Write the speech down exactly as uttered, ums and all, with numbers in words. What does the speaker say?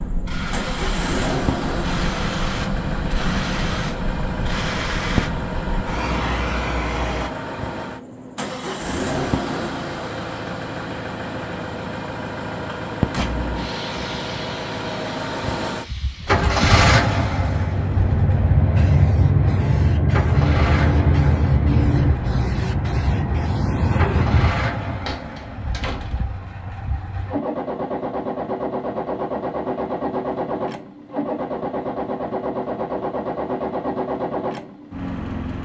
(no speech)